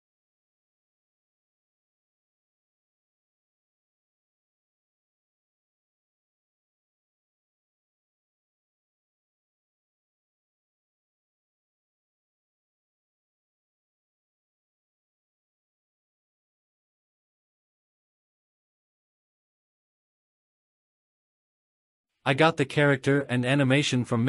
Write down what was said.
I got the character and animation from